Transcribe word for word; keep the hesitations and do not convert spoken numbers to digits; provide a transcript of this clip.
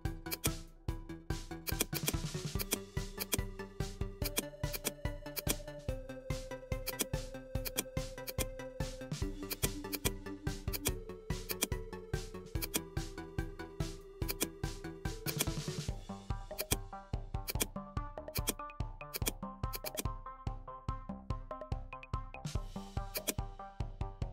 (no speech)